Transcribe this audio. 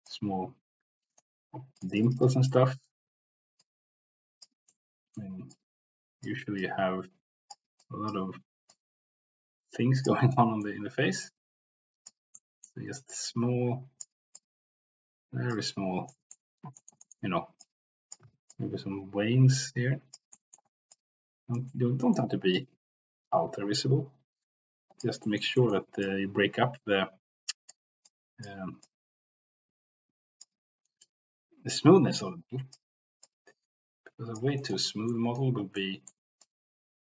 small dimples and stuff. And usually you have a lot of things going on in the face. So just small, very small, you know, maybe some veins here. You don't have to be ultra visible, just to make sure that you break up the smoothness of the model. Because a way too smooth model will be